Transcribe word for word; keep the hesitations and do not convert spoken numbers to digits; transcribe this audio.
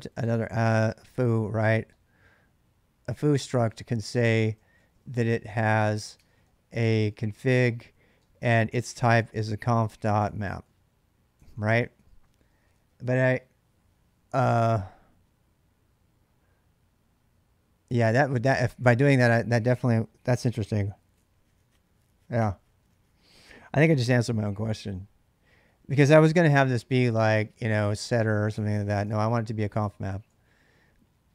another uh, foo, right? A foo struct can say that it has a config and its type is a conf.map, right? But I, uh, yeah, that would that if by doing that, I, that definitely that's interesting. Yeah, I think I just answered my own question because I was going to have this be like, you know, setter or something like that. No, I want it to be a conf map.